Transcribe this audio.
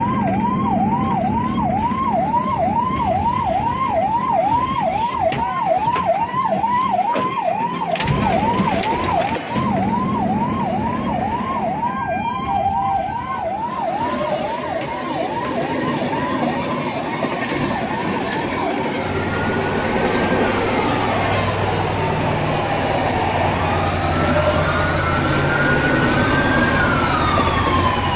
(no speech)